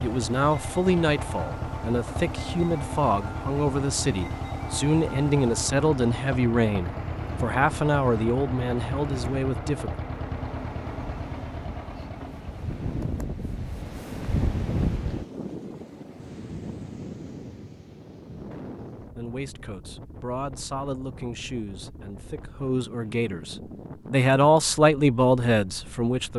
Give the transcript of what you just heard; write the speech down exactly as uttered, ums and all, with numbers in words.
It was now fully nightfall, and a thick, humid fog hung over the city, soon ending in a settled and heavy rain. For half an hour the old man held his way with difficulty. And waistcoats, broad, solid-looking shoes, and thick hose or gaiters. They had all slightly bald heads, from which the